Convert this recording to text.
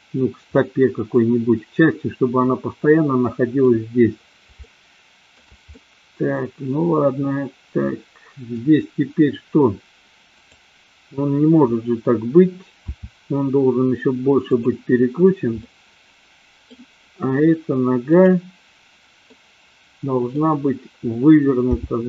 к стопе какой-нибудь, к части, чтобы она постоянно находилась здесь. Так, ну ладно. Так, здесь теперь что? Он не может же так быть. Он должен еще больше быть перекручен. А эта нога должна быть вывернута.